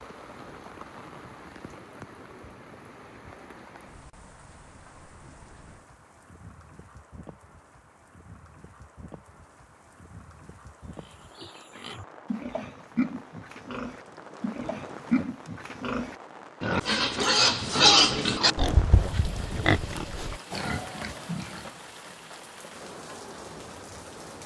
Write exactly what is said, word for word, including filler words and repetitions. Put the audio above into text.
(no speech)